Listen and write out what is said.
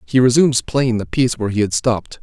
He resumes playing the piece where he had stopped.